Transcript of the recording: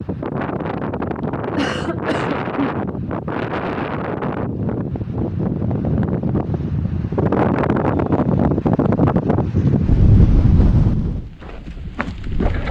(no speech)